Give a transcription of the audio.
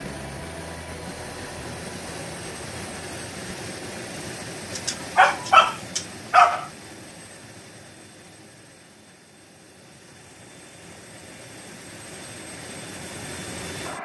(no speech)